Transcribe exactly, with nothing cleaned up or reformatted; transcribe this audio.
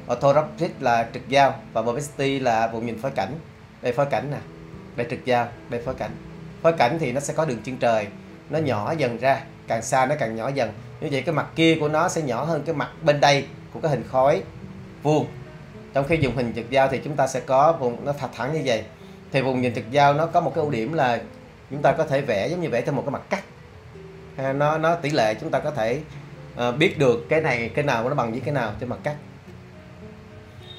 Orthorhombic là trực giao và Bovesti là vùng nhìn phối cảnh. Đây phối cảnh nè, đây trực giao, đây phối cảnh. Phối cảnh thì nó sẽ có đường chân trời, nó nhỏ dần ra, càng xa nó càng nhỏ dần. Như vậy cái mặt kia của nó sẽ nhỏ hơn cái mặt bên đây của cái hình khối vuông. Trong khi dùng hình trực giao thì chúng ta sẽ có vùng nó thẳng thẳng như vậy. Thì vùng nhìn trực giao nó có một cái ưu điểm là chúng ta có thể vẽ giống như vẽ theo một cái mặt cắt. À, nó nó tỷ lệ chúng ta có thể uh, biết được cái này cái nào nó bằng với cái nào trên mặt cắt.